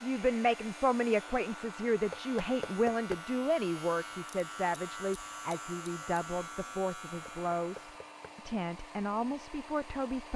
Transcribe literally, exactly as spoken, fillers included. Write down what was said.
You've been making so many acquaintances here that you ain't willing to do any work, he said savagely as he redoubled the force of his blows. Tent, and almost before Toby